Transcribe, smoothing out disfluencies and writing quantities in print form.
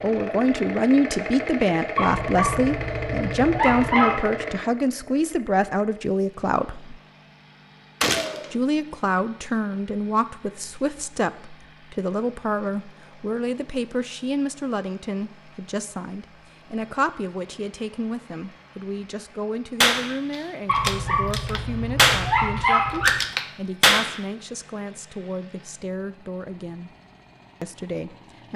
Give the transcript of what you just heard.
Oh, we're going to run you to beat the band, laughed Leslie, and jumped down from her perch to hug and squeeze the breath out of Julia Cloud. Julia Cloud turned and walked with swift step to the little parlor where lay the paper she and Mr. Luddington had just signed, and a copy of which he had taken with him. Would we just go into the other room there and close the door for a few minutes, not to be interrupted? And he cast an anxious glance toward the stair door again. Yesterday.